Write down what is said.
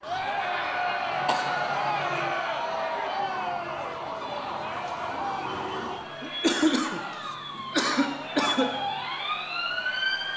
(no speech)